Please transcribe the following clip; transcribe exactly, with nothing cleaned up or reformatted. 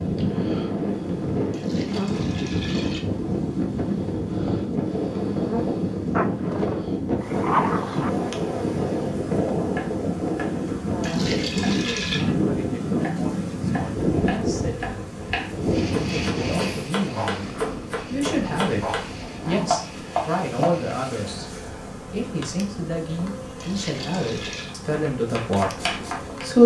You should have it. Yes, try all the others. If he sings to the game, he should have it. Tell him to the box.